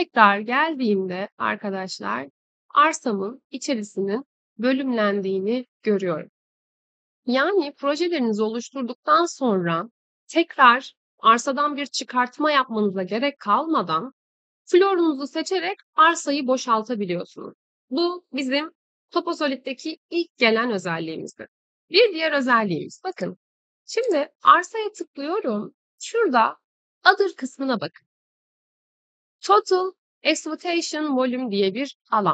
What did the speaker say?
Tekrar geldiğimde arkadaşlar arsamın içerisinin bölümlendiğini görüyorum. Yani projelerinizi oluşturduktan sonra tekrar arsadan bir çıkartma yapmanıza gerek kalmadan florunuzu seçerek arsayı boşaltabiliyorsunuz. Bu bizim Toposolid'deki ilk gelen özelliğimizdi. Bir diğer özelliğimiz bakın. Şimdi arsaya tıklıyorum. Şurada Other kısmına bakın. Total Exploitation Volume diye bir alan.